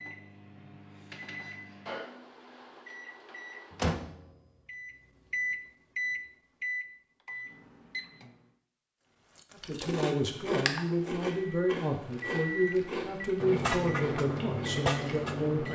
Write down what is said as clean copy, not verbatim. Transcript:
After Tilal was gone, you would find it very awkward, for you would have to leave Thor with the punch and get more